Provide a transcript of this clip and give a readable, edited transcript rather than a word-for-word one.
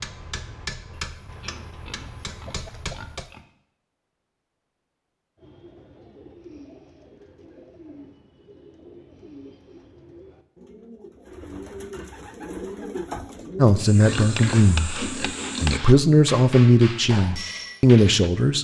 else in that darkened room, and the prisoners often needed chilling in their shoulders